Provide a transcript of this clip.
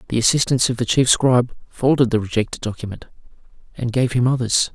The assistants of the chief scribe folded the rejected document and gave him others.